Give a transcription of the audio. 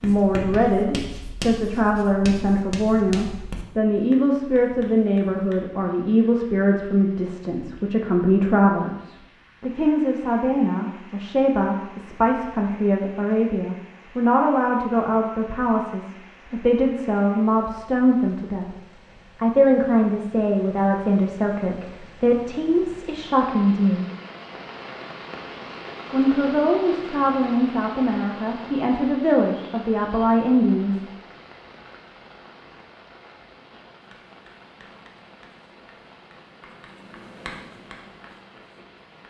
more dreaded, says the traveler in central Borneo, than the evil spirits of the neighborhood are the evil spirits from a distance which accompany travelers. The kings of Sabena, or Sheba, the spice country of Arabia, were not allowed to go out of their palaces. If they did so, the mob stoned them to death. I feel inclined to say, with Alexander Selkirk, their taste is shocking to me. When Clervaux was traveling in South America, he entered a village of the Apalai Indians.